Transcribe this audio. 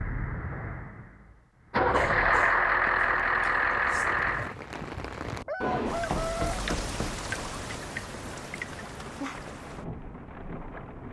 (no speech)